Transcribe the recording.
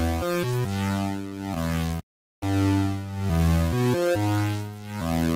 (no speech)